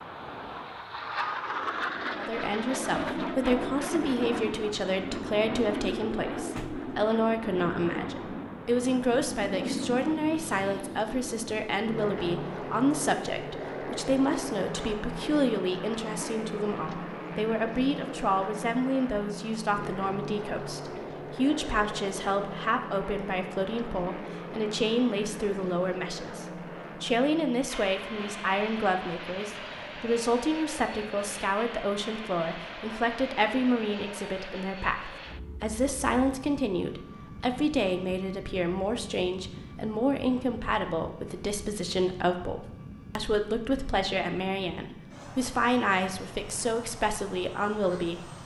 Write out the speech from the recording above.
Mother and herself, with their constant behavior to each other declared to have taken place, Eleanor could not imagine. It was engrossed by the extraordinary silence of her sister and Willoughby on the subject, which they must know to be peculiarly interesting to them all. They were a breed of trawl resembling those used off the Normandy coast. Huge pouches held half open by a floating pole and a chain laced through the lower meshes. Trailing in this way from these iron glove makers, the resulting receptacles scoured the ocean floor and collected every marine exhibit in their path. As this silence continued, every day made it appear more strange and more incompatible with the disposition of both. Dashwood looked with pleasure at Marianne, whose fine eyes were fixed so expressively on Willoughby